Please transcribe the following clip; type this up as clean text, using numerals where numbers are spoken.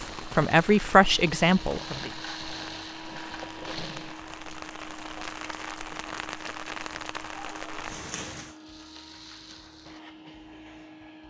from every fresh example of the